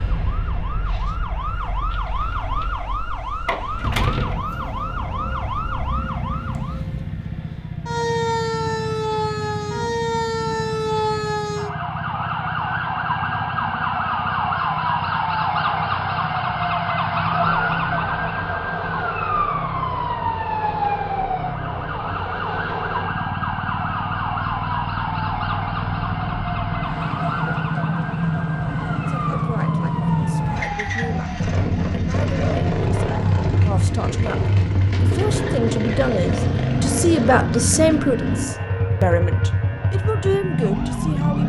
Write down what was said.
The first thing to be done is to see about the St. Prudence experiment. It will do him good to see how he